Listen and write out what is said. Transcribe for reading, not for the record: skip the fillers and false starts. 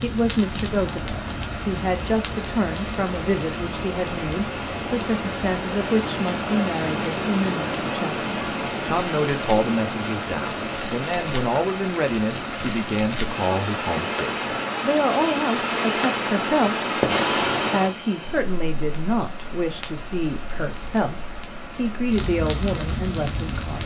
It was Mr. Gotobed. He had just returned from a visit which he had made, the circumstances of which must be narrated in the next chapter. Tom noted all the messages down, and then, when all was in readiness, he began to call his home servants. "They are all out except herself." As he certainly did not wish to see herself, he greeted the old woman and left his card.